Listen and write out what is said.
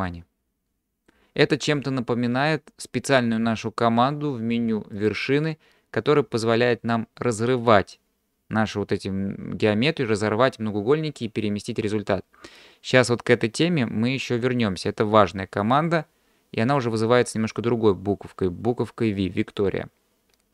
Это чем-то напоминает специальную нашу команду в меню вершины, которая позволяет нам разрывать нашу вот эту геометрию, разорвать многоугольники и переместить результат. Сейчас вот к этой теме мы еще вернемся. Это важная команда, и она уже вызывается немножко другой буковкой V, Виктория.